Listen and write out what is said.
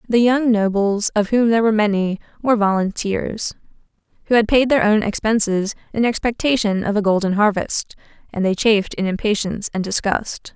The young nobles, of whom there were many, were volunteers, who had paid their own expenses in expectation of a golden harvest, and they chafed in impatience and disgust.